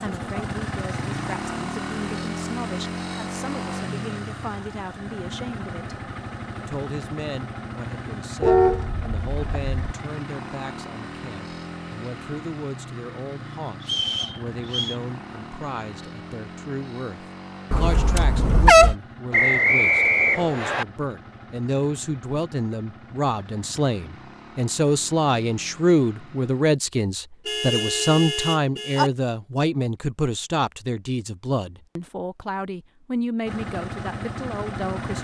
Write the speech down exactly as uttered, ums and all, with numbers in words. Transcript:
I'm afraid we girls these Braxtons are being getting snobbish, and some of us are beginning to find it out and be ashamed of it. He told his men what had been said, and the whole band turned their backs on the camp and went through the woods to their old haunts, where they were known and prized at their true worth. Large tracts of woodland were laid waste, homes were burnt, and those who dwelt in them robbed and slain. And so sly and shrewd were the redskins that it was some time ere the white men could put a stop to their deeds of blood. For Cloudy, when you made me go to that little old dull Christian